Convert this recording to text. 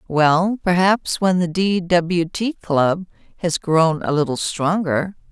Well, perhaps when the DWT Club has grown a little stronger,